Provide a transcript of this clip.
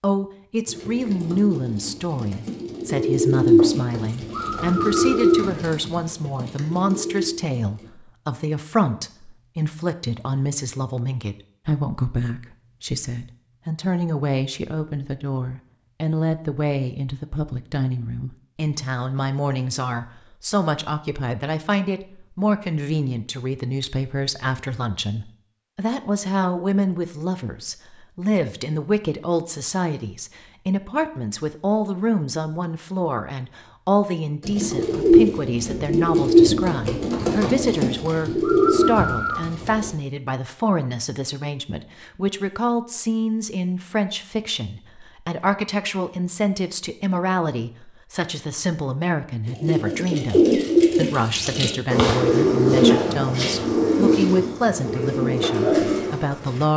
"Oh, it's really Newland's story," said his mother, smiling, and proceeded to rehearse once more the monstrous tale of the affront inflicted on Mrs. Lovell Mingott. "I won't go back," she said, and turning away she opened the door and led the way into the public dining room. "In town my mornings are so much occupied that I find it more convenient to read the newspapers after luncheon." That was how women with lovers lived in the wicked old societies, in apartments with all the rooms on one floor, and all the indecent propinquities that their novels describe. Her visitors were startled and fascinated by the foreignness of this arrangement, which recalled scenes in French fiction, and architectural incentives to immorality such as the simple American had never dreamed of. "The rush," said Mr. Van Weyden in measured tones, looking with pleasant deliberation about the large